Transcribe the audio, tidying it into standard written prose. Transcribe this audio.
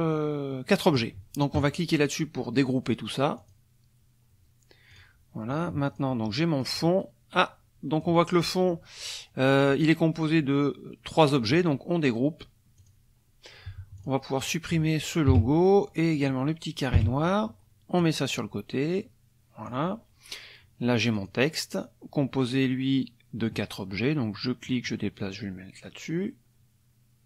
4 objets. Donc on va cliquer là-dessus pour dégrouper tout ça. Voilà, maintenant donc j'ai mon fond. Ah, donc on voit que le fond, il est composé de 3 objets, donc on dégroupe. On va pouvoir supprimer ce logo et également le petit carré noir. On met ça sur le côté. Voilà. Là j'ai mon texte, composé lui de 4 objets, donc je clique, je déplace, je vais le mettre là-dessus.